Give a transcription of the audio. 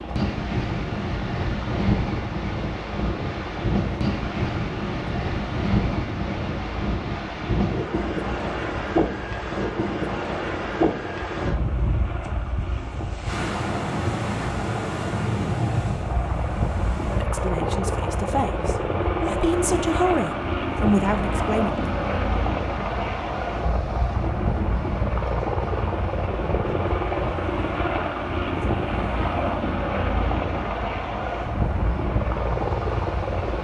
Explanations face to face. Why be in such a hurry? And without explaining.